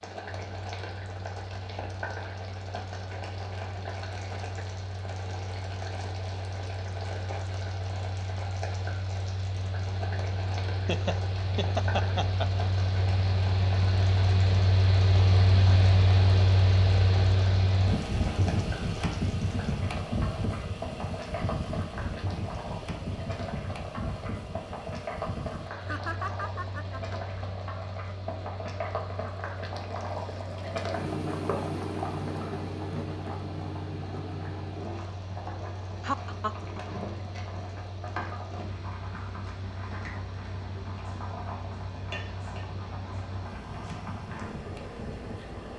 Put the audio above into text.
(no speech)